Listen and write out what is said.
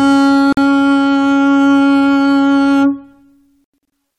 (no speech)